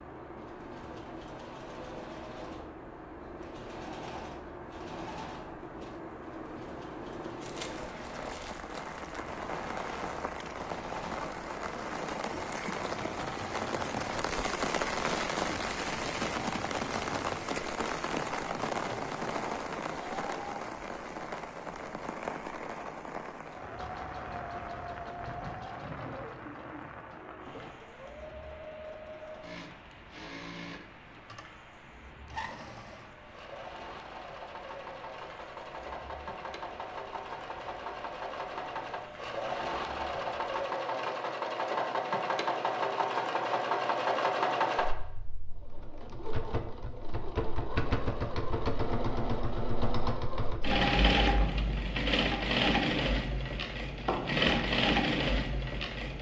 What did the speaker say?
(no speech)